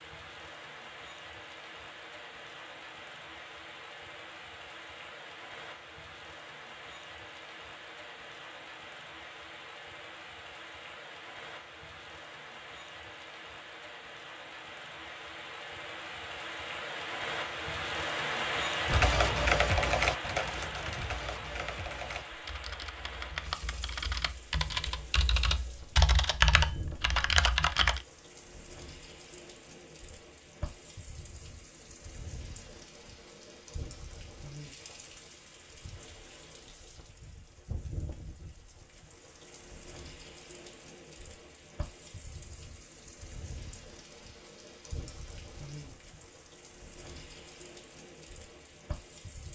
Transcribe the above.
(no speech)